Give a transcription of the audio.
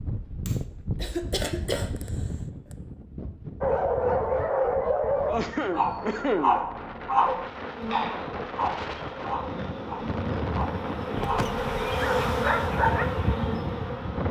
(no speech)